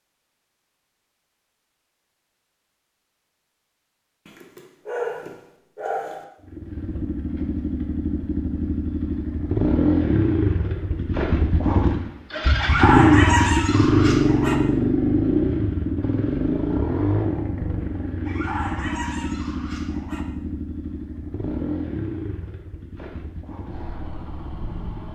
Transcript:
(no speech)